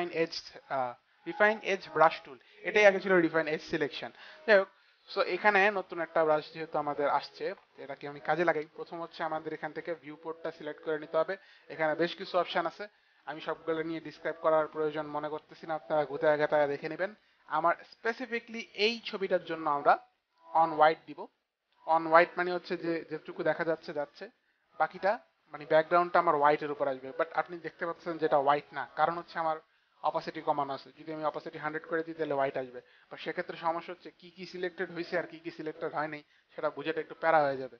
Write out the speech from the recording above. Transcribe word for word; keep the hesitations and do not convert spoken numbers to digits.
Age refine age brush টুল, এটাই আগে ছিল রিফাইন এজ সিলেকশন। যাই হোক, সো এখানে নতুন একটা ব্রাশ যেহেতু আমাদের আসছে, এটাকে আমি কাজে লাগাই। প্রথম হচ্ছে আমাদের এখান থেকে ভিউ পোর্টটা সিলেক্ট করে নিতে হবে। এখানে বেশ কিছু অপশান আছে, আমি সবগুলো নিয়ে ডিসক্রাইব করার প্রয়োজন মনে করতেছি না, আপনারা ঘুরে ঘাটায় দেখে নেবেন। আমার স্পেসিফিকলি এই ছবিটার জন্য আমরা অন হোয়াইট দিব। অন হোয়াইট মানে হচ্ছে যে যেটুকু দেখা যাচ্ছে যাচ্ছে, বাকিটা মানে ব্যাকগ্রাউন্ডটা আমার হোয়াইটের উপর আসবে। বাট আপনি দেখতে পাচ্ছেন যেটা হোয়াইট না, কারণ হচ্ছে আমার অপাসিটি কমানো আছে। যদি আমি অপাসিটি হান্ড্রেড করে দিই তাহলে হোয়াইট আসবে। বাট সেক্ষেত্রে সমস্যা হচ্ছে কি কি সিলেক্টেড হয়েছে আর কি কি সিলেক্টেড হয় নাই সেটা বুঝেটা একটু প্যারা হয়ে যাবে।